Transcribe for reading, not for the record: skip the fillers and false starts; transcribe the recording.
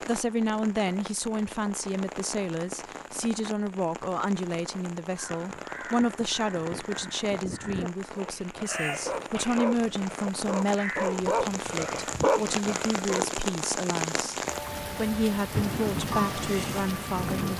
Thus every now and then he saw in fancy amid the sailors, seated on a rock or undulating in the vessel, one of the shadows which had shared his dream with looks and kisses, but on emerging from so melancholy a conflict, what a lugubrious peace, alas! When he had been brought back to his grandfather in the